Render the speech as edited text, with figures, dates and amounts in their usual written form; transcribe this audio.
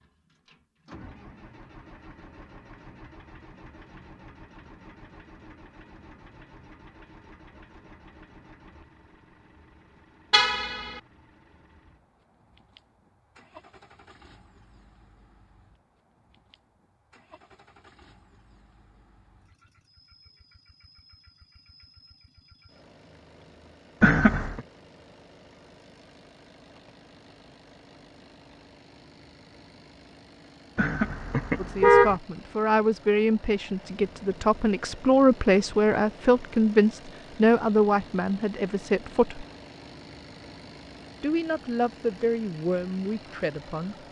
The escarpment, for I was very impatient to get to the top and explore a place where I felt convinced no other white man had ever set foot. Do we not love the very worm we tread upon?